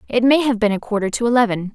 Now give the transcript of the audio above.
It may have been 11:15.